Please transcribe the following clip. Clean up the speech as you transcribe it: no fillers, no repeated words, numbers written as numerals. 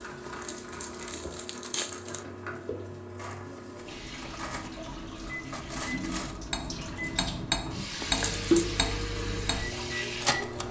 (no speech)